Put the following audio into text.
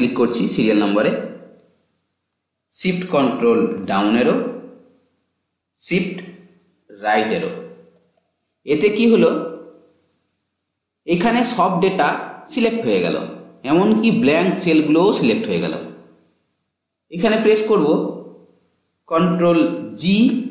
Click করছি serial নম্বরে, shift control down এরো, shift right এরো। এতে কি হলো, এখানে সব ডেটা সিলেক্ট হয়ে গেল, এমনকি ব্ল্যাঙ্ক সেলগুলোও সিলেক্ট হয়ে গেল। এখানে প্রেস করব কন্ট্রোল জি